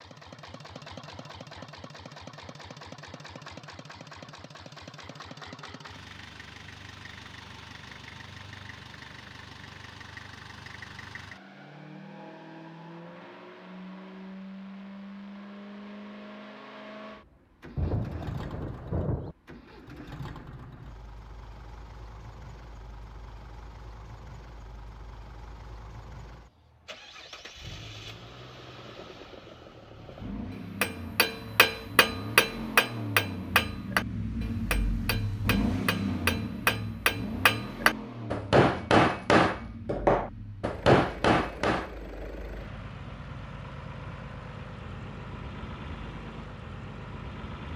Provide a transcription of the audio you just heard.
(no speech)